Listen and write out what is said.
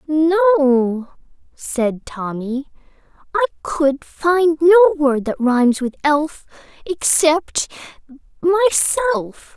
"No," said Tommy. "I could find no word that rhymes with elf except myself."